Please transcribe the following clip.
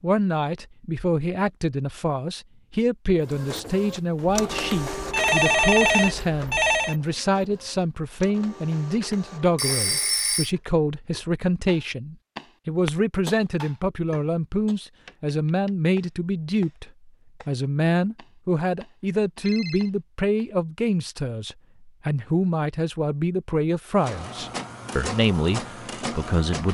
One night, before he acted in a farce, he appeared on the stage in a white sheet with a torch in his hand and recited some profane and indecent doggerel, which he called his recantation. He was represented in popular lampoons as a man made to be duped, as a man who had hitherto been the prey of gamesters, and who might as well be the prey of friars. Namely, because it would